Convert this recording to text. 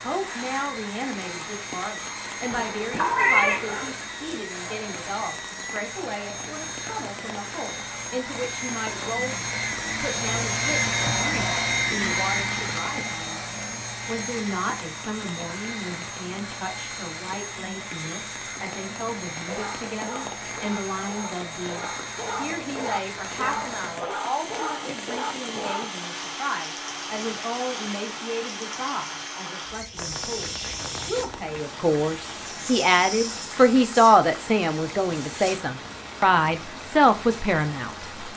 Hope now reanimated this body, and by various devices he succeeded in getting the dog to scrape away a sort of tunnel from the hole, into which he might put down his kittens for animals when the water should rise. Was there not a summer morning when his hand touched her white lace mist as they held the Judas together, and the lines of the "Here he lay for half an hour, alternately drinking and gazing with surprise at his own emaciated visage, as reflected in the pool. We'll pay, of course," he added, for he saw that Sam was going to say something. Pride, self was paramount.